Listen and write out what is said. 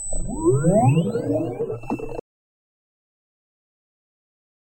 (no speech)